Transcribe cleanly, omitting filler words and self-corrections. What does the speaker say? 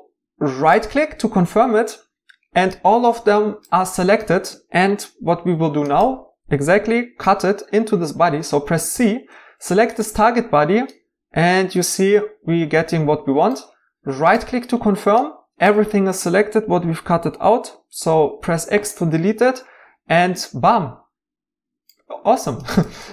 right click to confirm it, and all of them are selected. And what we will do now, exactly cut it into this body. So press C, select this target body, and you see we're getting what we want. Right click to confirm. Everything is selected, what we've cut it out. So press X to delete it, and bam. Awesome.